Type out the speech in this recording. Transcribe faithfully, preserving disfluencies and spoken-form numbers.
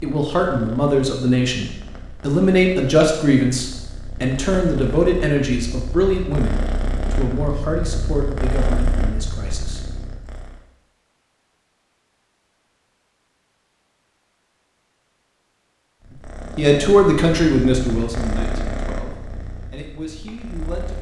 It will hearten the mothers of the nation, eliminate a just grievance, and turn the devoted energies of brilliant women to a more hearty support of the government in this crisis. He had toured the country with Mister Wilson in nineteen twelve, and it was he who led to